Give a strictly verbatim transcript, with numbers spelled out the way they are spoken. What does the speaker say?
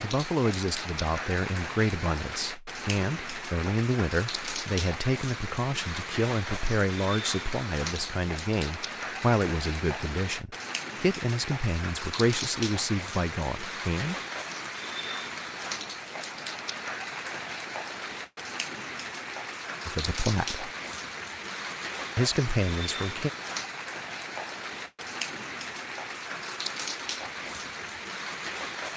The buffalo existed about there in great abundance, and, early in the winter, they had taken the precaution to kill and prepare a large supply of this kind of game while it was in good condition. Kit and his companions were graciously received by God, and of the Platte. His companions were Kit